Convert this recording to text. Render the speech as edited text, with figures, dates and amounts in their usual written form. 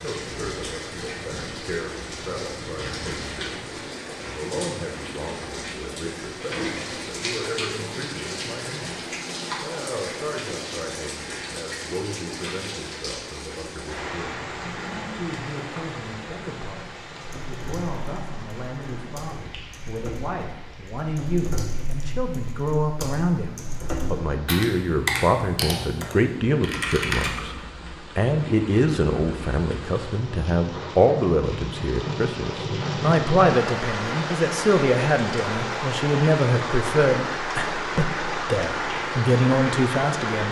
With a wife, wanting youth, and children to grow up around him. But my dear, your father thinks a great deal of the chipmunks. And it is an old family custom to have all the relatives here at Christmas. My private opinion is that Sylvia hadn't any, or she would never have preferred... There, I'm getting on too fast again.